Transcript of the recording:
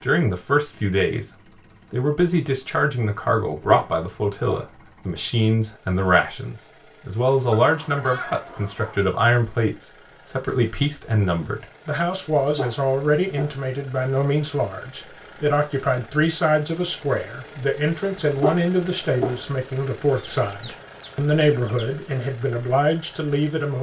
During the first few days, they were busy discharging the cargo brought by the flotilla, the machines and the rations, as well as a large number of huts constructed of iron plates, separately pieced and numbered. The house was, as already intimated, by no means large. It occupied 3 sides of a square, the entrance at one end of the stables making the 4th side. From the neighborhood, and had been obliged to leave at a